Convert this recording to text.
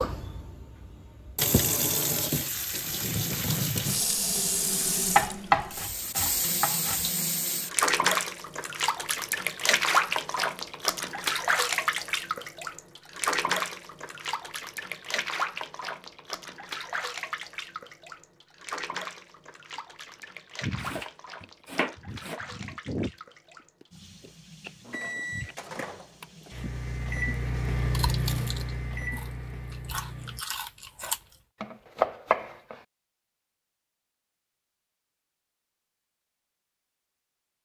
(no speech)